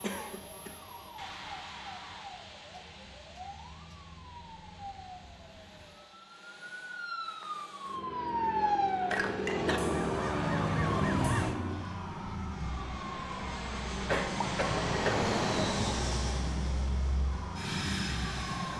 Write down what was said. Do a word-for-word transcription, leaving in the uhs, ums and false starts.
(no speech)